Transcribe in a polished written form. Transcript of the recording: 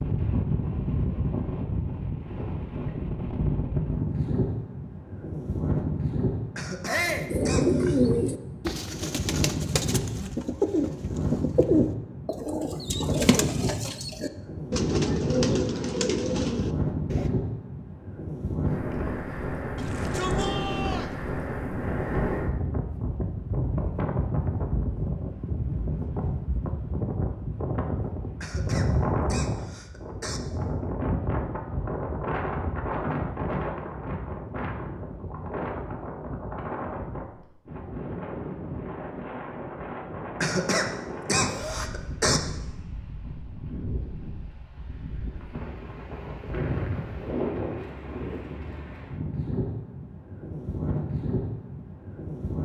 (no speech)